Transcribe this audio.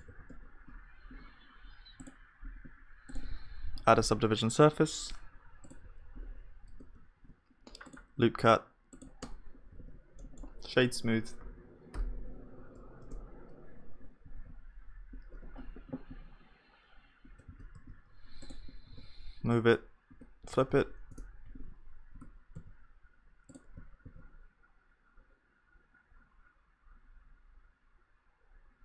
Add a subdivision surface. Loop cut. Shade smooth. Move it. Flip it.